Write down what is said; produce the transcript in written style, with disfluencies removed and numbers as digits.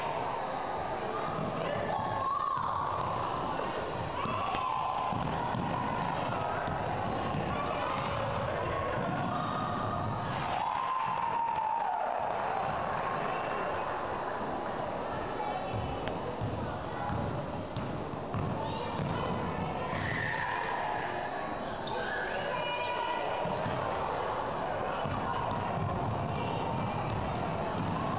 (no speech)